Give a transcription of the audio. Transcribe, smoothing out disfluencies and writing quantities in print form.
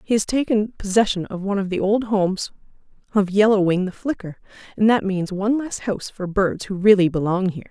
He has taken possession of one of the old homes of Yellow Wing the Flicker, and that means one less house for birds who really belong here.